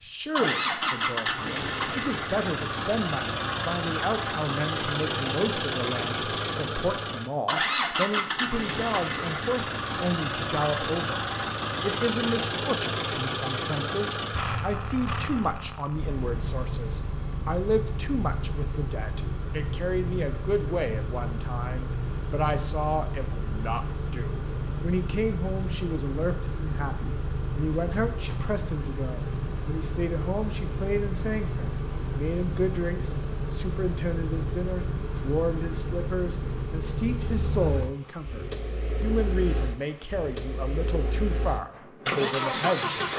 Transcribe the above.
"Surely," said Dorothea, "it is better to spend money finding out how men can make the most of the land which supports them all, than in keeping dogs and horses only to gallop over. It is a misfortune in some senses. I feed too much on the inward sources. I live too much with the dead. It carried me a good way at one time, but I saw it would not do." When he came home she was alert and happy. When he went out she pressed him to go. When he stayed at home she played and sang for him, made him good drinks, superintended his dinner, warmed his slippers, and steeped his soul in comfort. Human reason may carry you a little too far over the hedge.